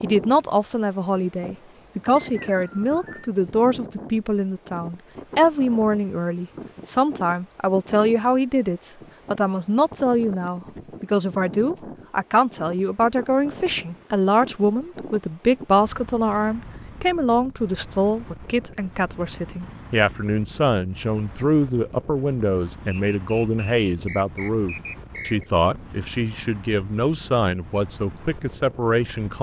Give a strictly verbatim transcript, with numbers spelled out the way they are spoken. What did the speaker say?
He did not often have a holiday, because he carried milk to the doors of the people in the town, every morning early. Sometime I will tell you how he did it, but I must not tell you now, because if I do, I can't tell you about their going fishing. A large woman, with a big basket on her arm, came along to the stall where Kit and Kat were sitting. The afternoon sun shone through the upper windows and made a golden haze about the roof. She thought if she should give no sign of what so quick a separation